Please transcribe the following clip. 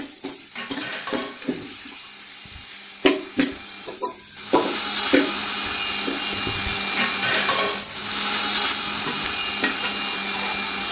(no speech)